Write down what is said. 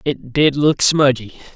It did look smudgy.